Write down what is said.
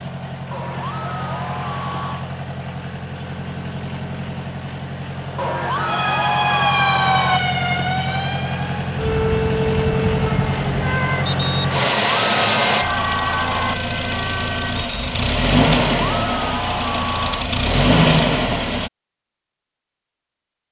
(no speech)